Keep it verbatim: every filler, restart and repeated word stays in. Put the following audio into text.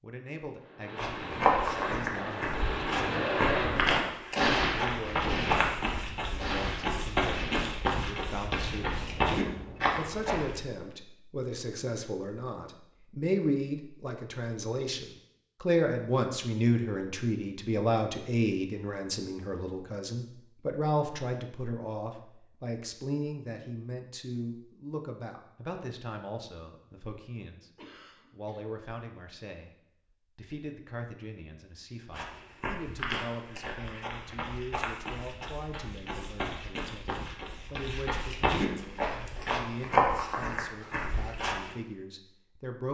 What enabled Agassi to do this is not hard. New York involves a condition without certainty. But such an attempt, whether successful or not, may read like a translation. Claire at once renewed her entreaty to be allowed to aid in ransoming her little cousin, but Ralph tried to put her off by explaining that he meant to look about. About this time also the Phocians, while they were founding Marseille, defeated the Carthaginians in a sea fight. He needed to develop his plan into years which Ralph tried to make them learn to pay attention, but in which, if necessary, in the interest of concert of facts and figures, their broken